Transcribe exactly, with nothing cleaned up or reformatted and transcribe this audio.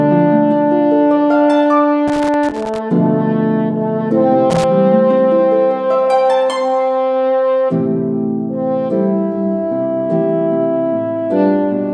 (no speech)